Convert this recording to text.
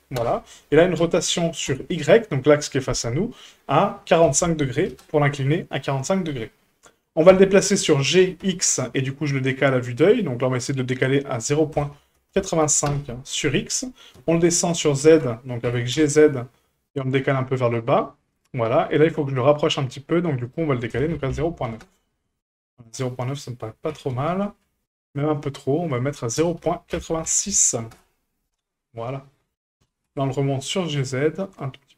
Voilà. Et là, une rotation sur Y, donc l'axe qui est face à nous, à 45 degrés, pour l'incliner à 45 degrés. On va le déplacer sur GX, et du coup, je le décale à vue d'œil. Donc là, on va essayer de le décaler à 0,85 sur X. On le descend sur Z, donc avec GZ, et on le décale un peu vers le bas. Voilà. Et là, il faut que je le rapproche un petit peu, donc du coup, on va le décaler donc, à 0,9. 0,9, ça me paraît pas trop mal. Même un peu trop, on va mettre à 0,86. Voilà. Là, on le remonte sur GZ, un tout petit